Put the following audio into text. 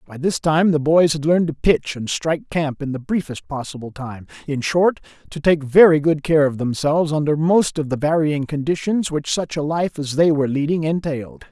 By this time, the boys had learned to pitch and strike camp in the briefest possible time. In short, to take very good care of themselves under most of the varying conditions which such a life as they were leading entailed.